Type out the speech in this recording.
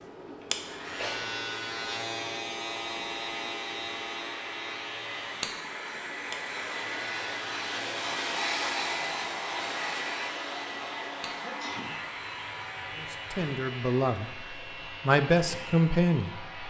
Tender beloved, my best companion,